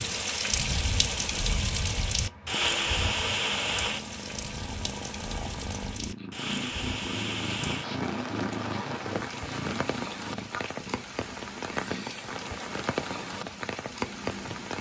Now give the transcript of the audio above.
(no speech)